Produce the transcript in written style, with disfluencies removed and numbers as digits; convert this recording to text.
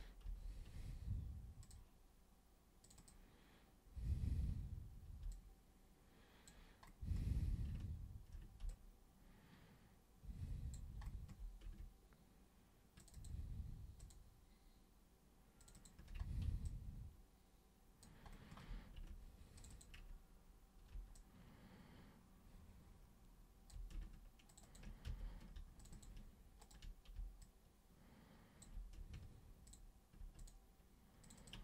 (no speech)